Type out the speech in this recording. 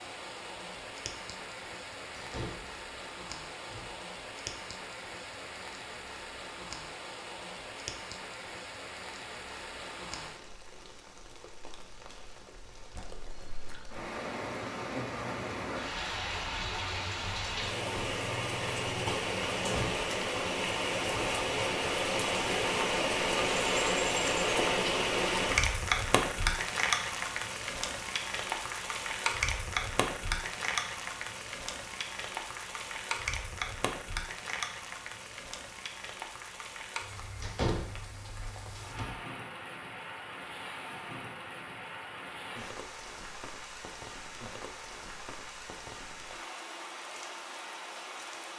(no speech)